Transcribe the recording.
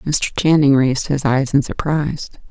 Mr. Channing raised his eyes in surprise.